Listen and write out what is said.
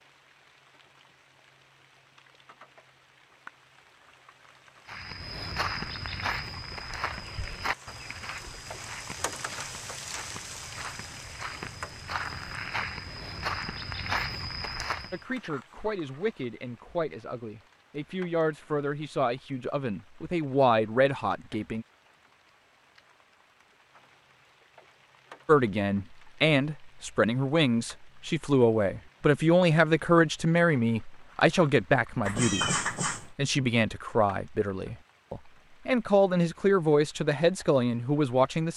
A creature quite as wicked and quite as ugly. A few yards further he saw a huge oven, with a wide, red-hot, gaping bird again, and, spreading her wings, she flew away. But if you only have the courage to marry me, I shall get back my beauty. And she began to cry bitterly, and called in his clear voice to the head scullion who was watching the